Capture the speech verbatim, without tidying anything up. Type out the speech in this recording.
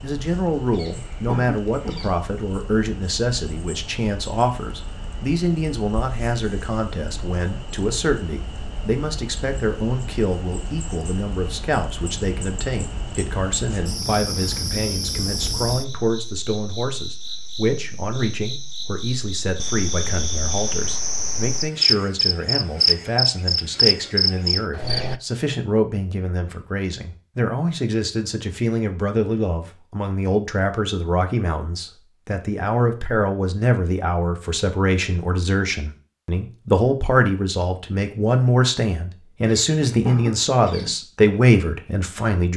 As a general rule, no matter what the profit or urgent necessity which chance offers, these Indians will not hazard a contest when, to a certainty, they must expect their own kill will equal the number of scalps which they can obtain. Kit Carson and five of his companions commenced crawling towards the stolen horses, which, on reaching, were easily set free by cutting their halters. To make things sure as to their animals, they fastened them to stakes driven in the earth, sufficient rope being given them for grazing. There always existed such a feeling of brotherly love among the old trappers of the Rocky Mountains that the hour of peril was never the hour for separation or desertion. The whole party resolved to make one more stand, and as soon as the Indians saw this, they wavered and finally